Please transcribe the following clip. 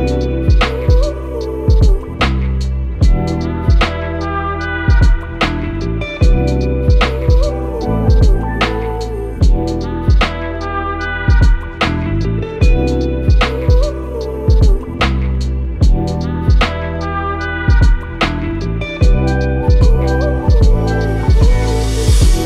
(no speech)